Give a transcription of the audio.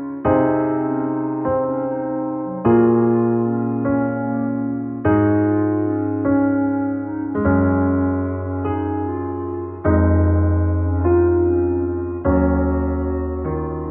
(no speech)